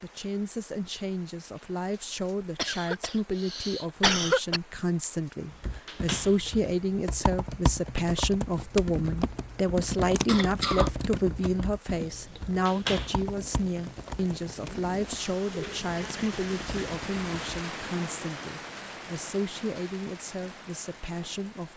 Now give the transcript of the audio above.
The chances and changes of life show the child's mobility of emotion constantly, associating itself with the passion of the woman. There was light enough left to reveal her face, now that she was near. Changes of life show the child's mobility of emotion constantly, associating itself with the passion of